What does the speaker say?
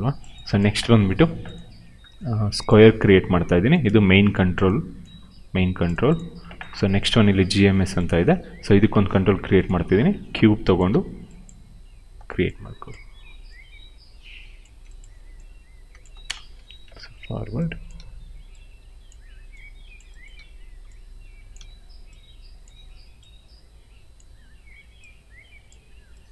So next ಬಂದುಬಿಟ್ಟು square create ಮಾಡ್ತಾ ಇದ್ದೀನಿ. ಇದು main control. So next one ಇಲ್ಲಿ GMS ಅಂತ ಇದೆ. ಸೊ ಇದಕ್ಕೊಂದು ಕಂಟ್ರೋಲ್ ಕ್ರಿಯೇಟ್ ಮಾಡ್ತಿದ್ದೀನಿ. ಕ್ಯೂಬ್ ತೊಗೊಂಡು ಕ್ರಿಯೇಟ್ ಮಾಡ್ಕೊಳ್ಳಿ. So forward.